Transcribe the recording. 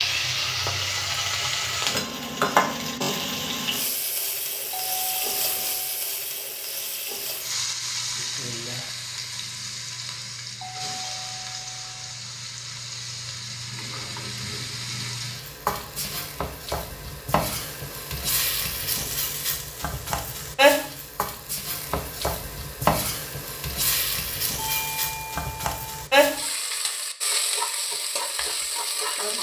Bismillah.